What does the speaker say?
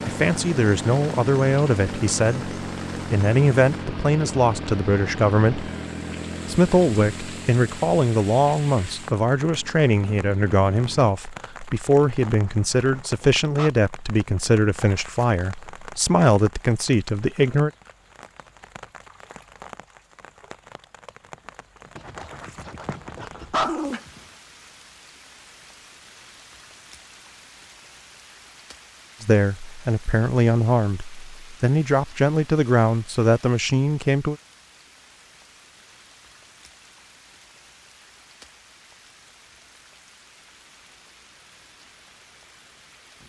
"I fancy there is no other way out of it," he said. "In any event, the plane is lost to the British government." Smith Oldwick, in recalling the long months of arduous training he had undergone himself before he had been considered sufficiently adept to be considered a finished flyer, smiled at the conceit of the ignorant there, and apparently unharmed. Then he dropped gently to the ground so that the machine came to